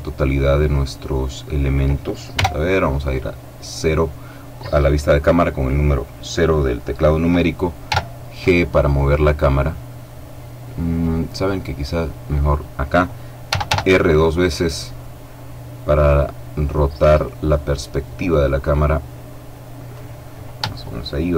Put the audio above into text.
totalidad de nuestros elementos. A ver, vamos a ir a 0 a la vista de cámara con el número 0 del teclado numérico, G para mover la cámara. Saben que quizás mejor acá, R 2 veces para rotar la perspectiva de la cámara, más o menos ahí.